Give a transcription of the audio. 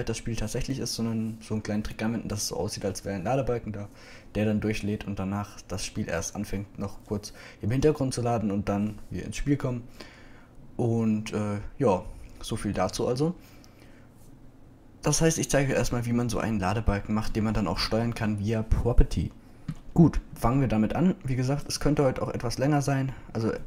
das Spiel tatsächlich ist, sondern so einen kleinen Trick anwenden, dass es so aussieht, als wäre ein Ladebalken da, der dann durchlädt und danach das Spiel erst anfängt, noch kurz im Hintergrund zu laden und dann wir ins Spiel kommen. Und ja, so viel dazu also. Das heißt, ich zeige euch erstmal, wie man so einen Ladebalken macht, den man dann auch steuern kann via Property. Gut, fangen wir damit an. Wie gesagt, es könnte heute auch etwas länger sein, also